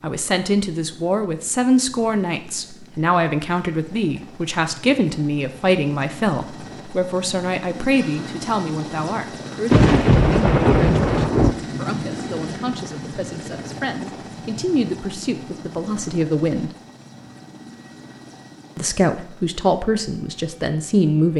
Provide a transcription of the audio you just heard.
I was sent into this war with 70 knights, and now I have encountered with thee, which hast given to me of fighting my fill. Wherefore, Sir Knight, I pray thee to tell me what thou art. For Uncas, though unconscious of the presence of his friend, continued the pursuit with the velocity of the wind. The scout, whose tall person was just then seen moving